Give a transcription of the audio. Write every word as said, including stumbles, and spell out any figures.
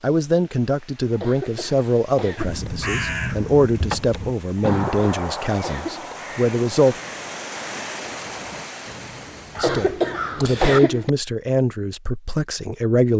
I was then conducted to the brink of several other precipices, and ordered to step over many dangerous chasms, where the result stood, with a page of Mister Andrews' perplexing irregular